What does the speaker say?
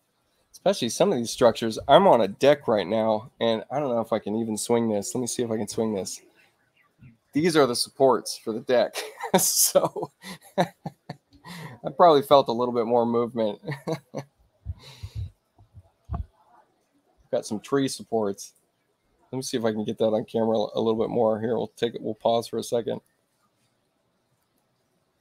Especially some of these structures. I'm on a deck right now, and I don't know if I can even swing this. Let me see if I can swing this. These are the supports for the deck. So I probably felt a little bit more movement. Got some tree supports. Let me see if I can get that on camera a little bit more. Here, we'll pause for a second.